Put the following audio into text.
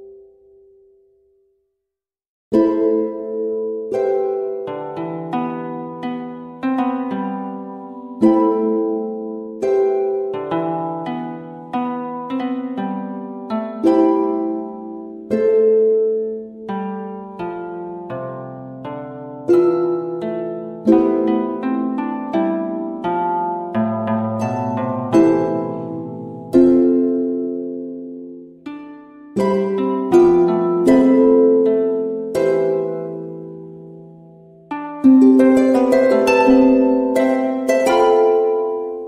(no speech)